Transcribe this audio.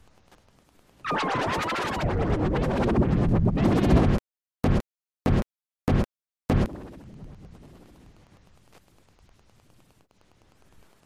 (no speech)